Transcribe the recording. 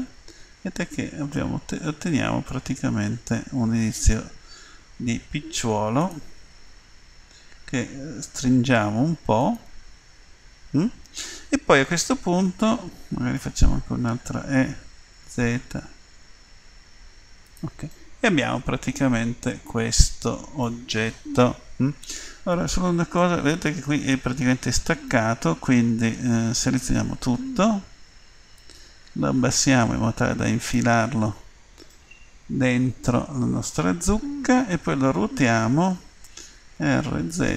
ed è che otteniamo praticamente un inizio di picciuolo che stringiamo un po', e poi a questo punto magari facciamo anche un'altra E, Z, ok, e abbiamo praticamente questo oggetto. Ora, seconda cosa, vedete che qui è praticamente staccato, quindi selezioniamo tutto, lo abbassiamo in modo tale da infilarlo dentro la nostra zucca e poi lo ruotiamo RZ